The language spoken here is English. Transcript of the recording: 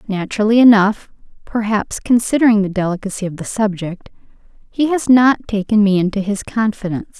Naturally enough, perhaps considering the delicacy of the subject, he has not taken me into his confidence.